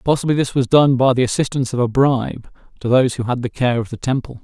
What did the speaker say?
Possibly this was done by the assistance of a bribe to those who had the care of the temple.